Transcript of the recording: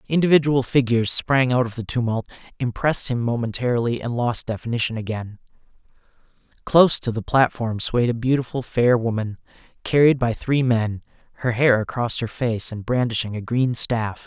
Individual figures sprang out of the tumult, impressed him momentarily, and lost definition again. Close to the platform swayed a beautiful fair woman, carried by 3 men, her hair across her face and brandishing a green staff.